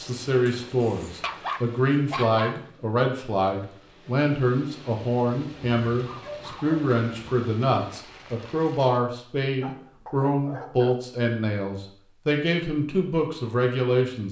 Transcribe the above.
necessary stores: a green flag, a red flag, lanterns, a horn, hammer, screw wrench for the nuts, a crowbar, spade, broom, bolts, and nails. They gave him 2 books of regulations